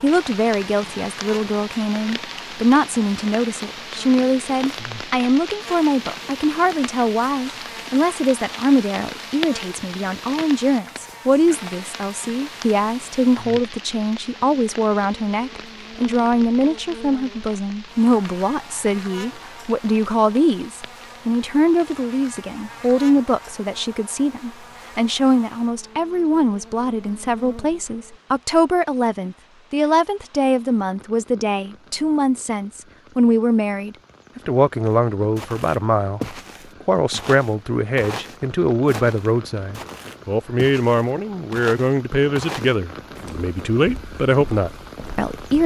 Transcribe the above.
He looked very guilty as the little girl came in, but not seeming to notice it, she merely said, "I am looking for my book. I can hardly tell why, unless it is that Armadillo irritates me beyond all endurance." "What is this, Elsie?" he asked, taking hold of the chain she always wore around her neck and drawing the miniature from her bosom. "No blots," said he. "What do you call these?" And he turned over the leaves again, holding the book so that she could see them, and showing that almost every one was blotted in several places. October 11th. The 11th day of the month was the day, 2 months since, when we were married. After walking along the road for about a mile, Quarles scrambled through a hedge into a wood by the roadside. "Call for me tomorrow morning. We're going to pay a visit together. It may be too late, but I hope not."